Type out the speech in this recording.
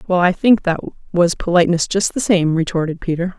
"Well, I think that was politeness just the same," retorted Peter.